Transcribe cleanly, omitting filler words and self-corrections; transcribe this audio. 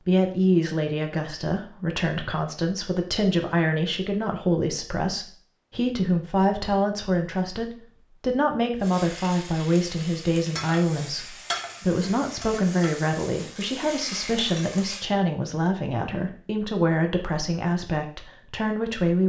"Be at ease, Lady Augusta," returned Constance, with a tinge of irony she could not wholly suppress. "He to whom 5 talents were entrusted did not make them other 5 by wasting his days in idleness." It was not spoken very readily, for she had a suspicion that Miss Channing was laughing at her. She seemed to wear a depressing aspect. "Turn which way we